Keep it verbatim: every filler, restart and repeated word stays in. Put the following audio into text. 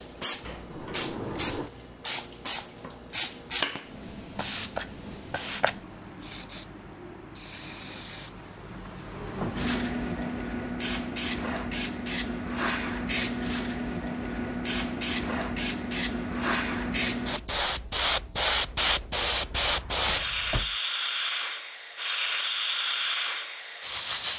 (no speech)